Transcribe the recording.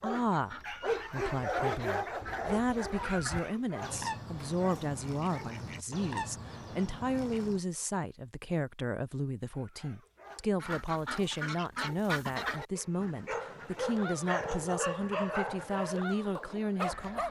"Ah," replied Frederick, "that is because your Eminence, absorbed as you are by the disease, entirely loses sight of the character of Louis XIV. Skill for a politician not to know that, at this moment, the king does not possess 150,000 livres clear in his coffers.